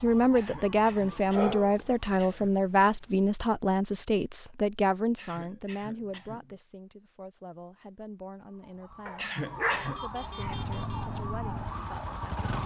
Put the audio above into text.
He remembered that the Gavrin family derived their title from their vast Venusthat lands estates, that Gavrin Sarn, the man who had brought this thing to the 4th level, had been born on the inner planet. It was the best thing after such a wedding, as Prithal was saying.